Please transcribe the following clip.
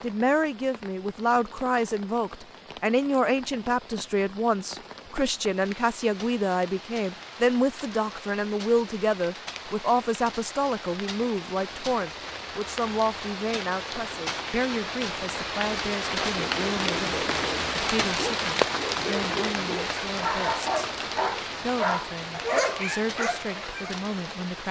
did Mary give me, with loud cries invoked, and in your ancient baptistry at once, Christian and Cassia Guida I became. Then with the doctrine and the will together, with office apostolical he moved like torrent, which some lofty vein outpresses. Bear your grief as the cloud bears within it will in the wind, the fading sickness, bearing only the storm bursts. Go, my friend, reserve your strength for the moment when the